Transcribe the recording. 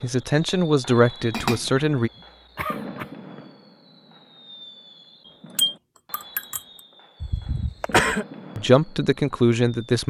His attention was directed to a certain jumped to the conclusion that this